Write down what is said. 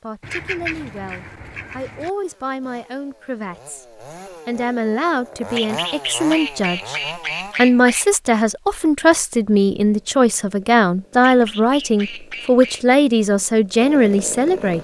particularly well. I always buy my own cravats and am allowed to be an excellent judge. And my sister has often trusted me in the choice of a gown, style of writing, for which ladies are so generally celebrated.